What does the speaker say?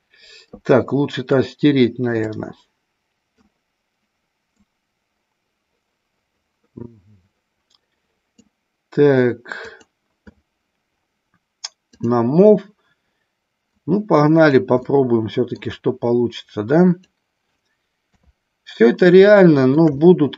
Так, лучше-то стереть, наверное. Так. На мов. Ну, погнали, попробуем все-таки, что получится, да? Все это реально, но будут